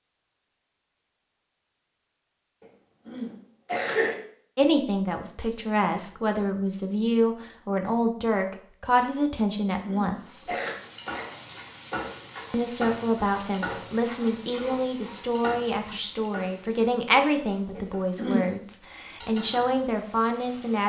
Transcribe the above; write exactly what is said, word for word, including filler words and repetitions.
Anything that was picturesque, whether it was a view or an old dirk, caught his attention at once. In a circle about him, listening eagerly to story after story, forgetting everything but the boy's words, and showing their fondness and admiration.